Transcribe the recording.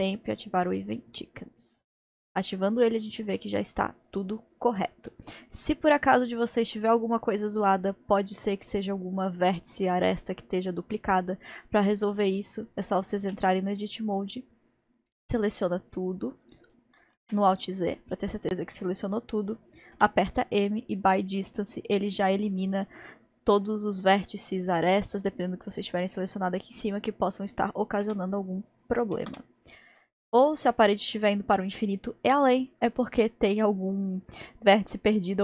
sempre ativar o Event Chickens. Ativando ele, a gente vê que já está tudo correto. Se por acaso de vocês tiver alguma coisa zoada, pode ser que seja alguma vértice aresta que esteja duplicada. Para resolver isso, é só vocês entrarem no Edit Mode, seleciona tudo no Alt Z, para ter certeza que selecionou tudo, aperta M e By Distance, ele já elimina todos os vértices, arestas, dependendo do que vocês tiverem selecionado aqui em cima, que possam estar ocasionando algum problema. Ou se a parede estiver indo para o infinito e além, é porque tem algum vértice perdido